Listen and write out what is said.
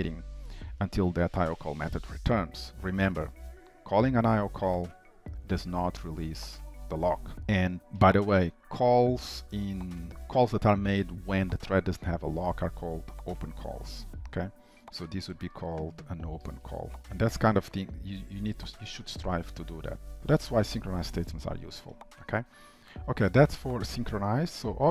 until that IOCall method returns. Remember, calling an IOCall does not release the lock. And by the way, calls that are made when the thread doesn't have a lock are called open calls. Okay, so this would be called an open call, and that's kind of thing you should strive to do that. That's why synchronized statements are useful. Okay, that's for synchronize. So